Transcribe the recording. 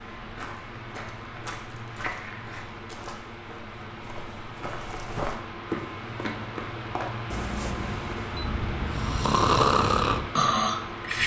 (no speech)